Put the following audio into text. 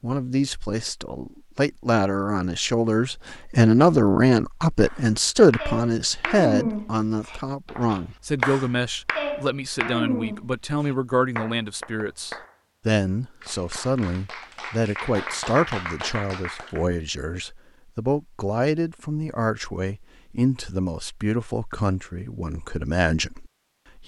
One of these placed a light ladder on his shoulders, and another ran up it and stood upon his head on the top rung. Said Gilgamesh, "Let me sit down and weep, but tell me regarding the land of spirits." Then, so suddenly that it quite startled the childish voyagers, the boat glided from the archway into the most beautiful country one could imagine.